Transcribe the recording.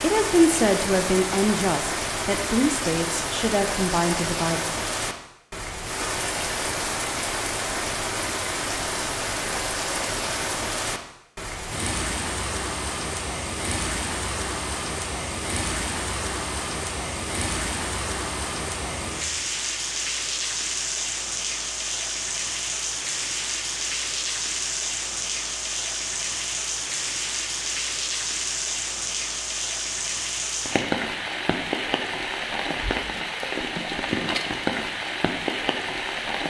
It has been said to have been unjust that 3 states should have combined to divide it.